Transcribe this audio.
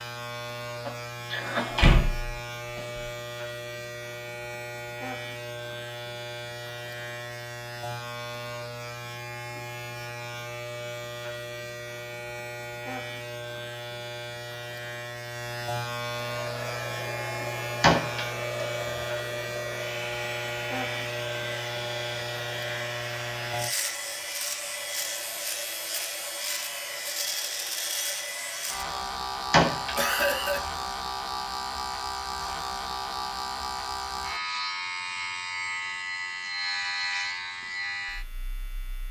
(no speech)